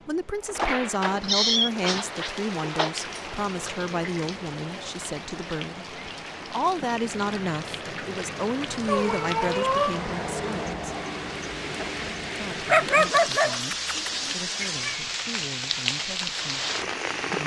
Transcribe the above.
When the Princess Parizade held in her hands the 3 wonders promised her by the old woman, she said to the bird, "All that is not enough. It was owing to you that my brothers became Prince Swans."